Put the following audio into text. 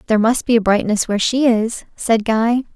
"There must be a brightness where she is," said Guy.